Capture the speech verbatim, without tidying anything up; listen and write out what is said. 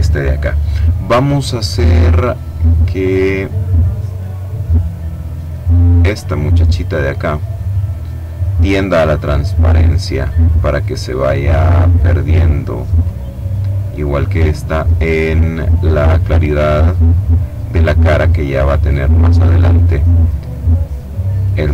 este de acá. Vamos a hacer que esta muchachita de acá tienda a la transparencia para que se vaya perdiendo, igual que esta, en la claridad de la cara que ya va a tener más adelante